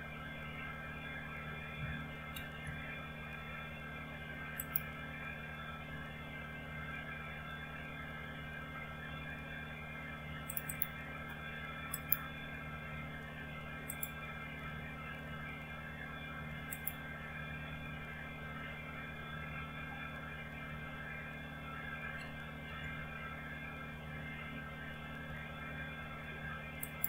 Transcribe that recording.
(no speech)